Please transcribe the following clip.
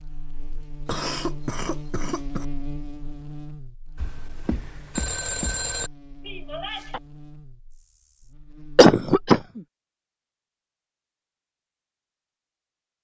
(no speech)